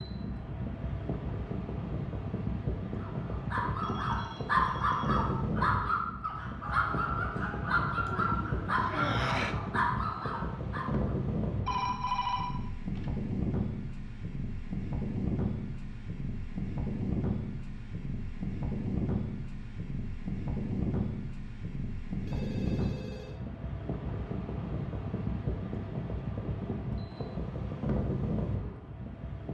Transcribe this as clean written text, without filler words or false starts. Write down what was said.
(no speech)